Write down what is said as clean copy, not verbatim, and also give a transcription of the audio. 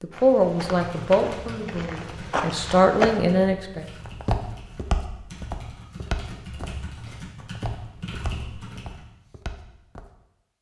The coral was like a bolt from the blue, and startling and unexpected.